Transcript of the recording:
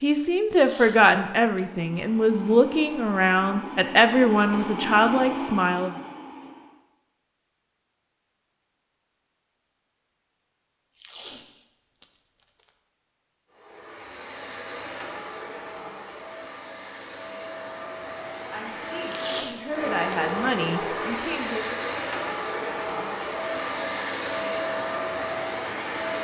He seemed to have forgotten everything and was looking around at everyone with a childlike smile.